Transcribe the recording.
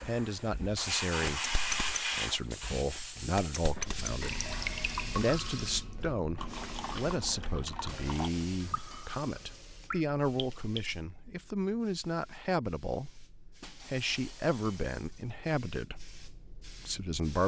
pen is not necessary, answered Nicole, not at all confounded. And as to the stone, let us suppose it to be comet. The Honorable Commission, if the moon is not habitable, has she ever been inhabited? Citizen Barber